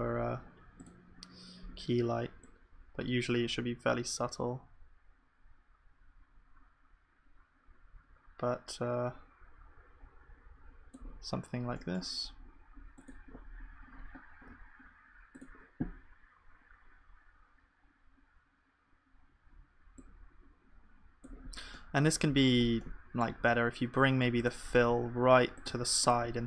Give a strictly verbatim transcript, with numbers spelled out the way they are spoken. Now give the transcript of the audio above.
for uh, key light, but usually it should be fairly subtle. But uh, something like this. And this can be like better if you bring maybe the fill right to the side and